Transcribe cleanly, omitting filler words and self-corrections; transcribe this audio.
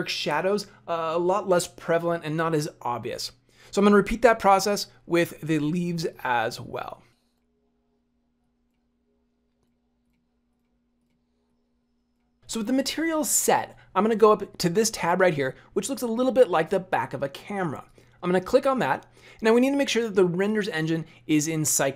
shadows a lot less prevalent and not as obvious. So I'm going to repeat that process with the leaves as well. So with the materials set, I'm going to go up to this tab right here, which looks a little bit like the back of a camera. I'm going to click on that. Now we need to make sure that the renders engine is in Cycles.